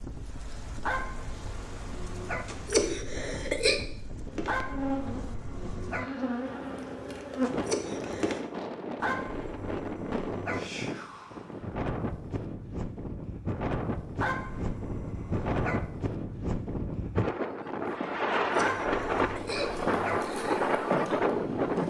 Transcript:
(no speech)